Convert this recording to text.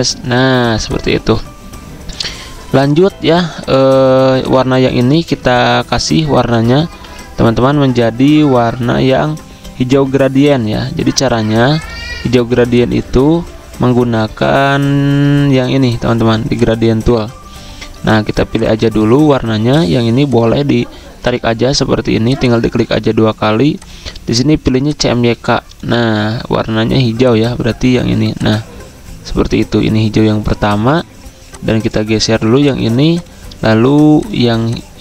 Nah, seperti itu. Lanjut ya, warna yang ini kita kasih warnanya teman-teman menjadi warna yang hijau gradien ya. Jadi caranya hijau gradien itu menggunakan yang ini teman-teman, di gradient tool. Nah, kita pilih aja dulu warnanya. Yang ini boleh ditarik aja seperti ini, tinggal diklik aja 2 kali. Di sini pilihnya CMYK. Nah, warnanya hijau ya, berarti yang ini. Nah, seperti itu. Ini hijau yang pertama, dan kita geser dulu yang ini, lalu yang